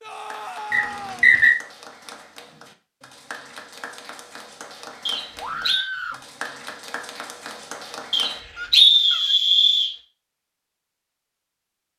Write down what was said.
(no speech)